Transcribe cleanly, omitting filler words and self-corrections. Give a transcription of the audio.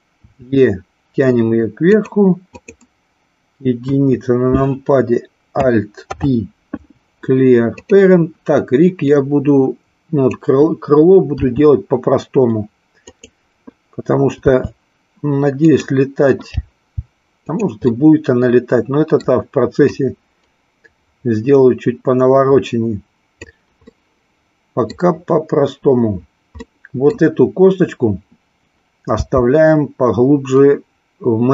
Е. Тянем ее кверху. Единица на нампаде. Alt-P. Clear Parent. Так, рик я буду, ну, вот крыло буду делать по-простому. Потому что надеюсь летать. А может и будет она летать. Но это-то в процессе сделаю чуть понавороченнее. Пока по-простому. Вот эту косточку оставляем поглубже в